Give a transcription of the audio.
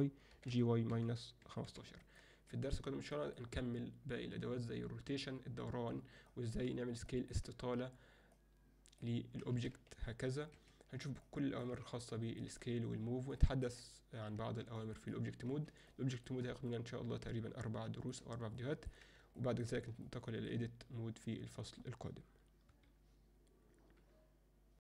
جي واي ماينس 15. في الدرس القادم ان شاء الله نكمل باقي الادوات زي الروتيشن الدوران، وازاي نعمل سكيل استطالة للاوبجكت هكذا. هنشوف كل الاوامر الخاصة بالسكيل والموف، ونتحدث عن بعض الاوامر في الاوبجكت مود. الاوبجكت مود هياخد لنا ان شاء الله تقريبا 4 دروس او 4 فيديوهات، وبعد ذلك ننتقل الى الايديت مود في الفصل القادم.